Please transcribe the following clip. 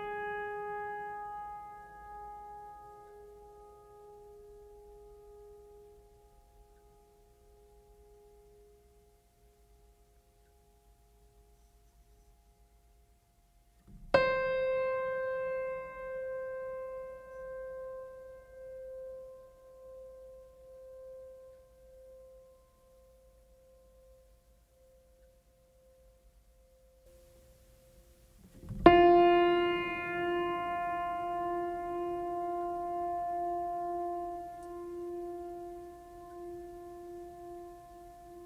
(no speech)